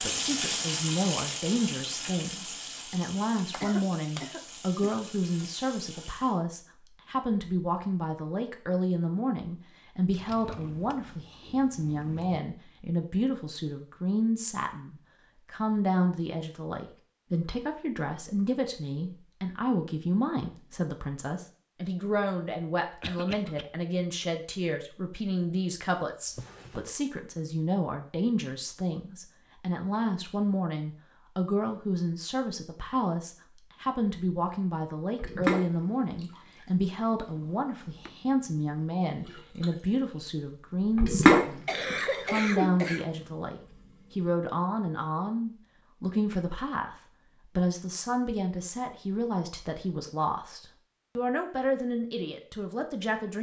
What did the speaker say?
but secretly more dangerous things, and at last one morning a girl who was in the service at the palace happened to be walking by the lake early in the morning, and beheld a wonderfully handsome young man in a beautiful suit of green satin come down to the edge of the lake. "Then take off your dress and give it to me, and I will give you mine," said the Princess. And he groaned and wept and lamented, and again shed tears, repeating these couplets: "But secrets, as you know, are dangerous things." And at last one morning a girl who was in service at the palace happened to be walking by the lake early in the morning, and beheld a wonderfully handsome young man in a beautiful suit of green satin come down to the edge of the lake. He rode on and on, looking for the path, but as the sun began to set he realized that he was lost. "You are no better than an idiot to have let the jackal drink